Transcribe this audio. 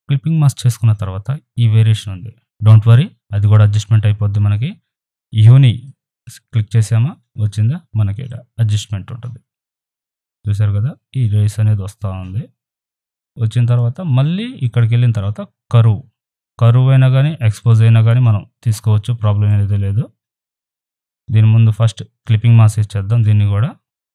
Clipping mask చేసుకున్న తర్వాత ఈ వేరియేషన్ ఉంది, డోంట్ వరీ, అది కూడా అడ్జస్ట్మెంట్ అయిపోద్ది. మనకి యూని క్లిక్ చేసామా, వచ్చిందా, మనకి అడ్జస్ట్మెంట్ ఉంటుంది. చూసారు కదా, ఈ రేస్ అనేది వస్తూ ఉంది. వచ్చిన తర్వాత మళ్ళీ ఇక్కడికి వెళ్ళిన తర్వాత కరువు అయినా కానీ ఎక్స్పోజ్ అయినా కానీ మనం తీసుకోవచ్చు, ప్రాబ్లం అనేది లేదు. దీని ముందు ఫస్ట్ క్లిప్పింగ్ మాస్క్ ఇచ్చేద్దాం. దీన్ని కూడా